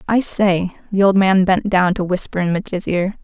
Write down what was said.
"I say," the old man bent down to whisper in Mitya's ear.